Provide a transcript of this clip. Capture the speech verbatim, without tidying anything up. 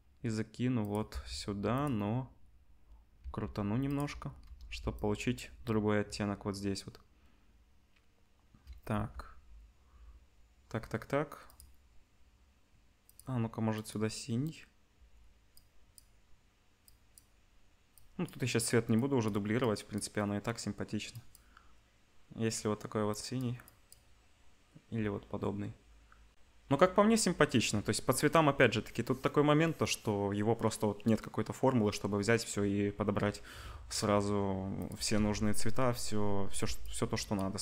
И закину вот сюда, но крутану немножко, чтобы получить другой оттенок вот здесь вот. Так. Так, так, так. А ну-ка, может сюда синий. Ну, тут я сейчас цвет не буду уже дублировать. В принципе, оно и так симпатично. Если вот такой вот синий. Или вот подобный. Но как по мне, симпатично. То есть по цветам, опять же таки, тут такой момент, то что его просто вот нет какой-то формулы, чтобы взять все и подобрать сразу все нужные цвета, все, все, все то, что надо.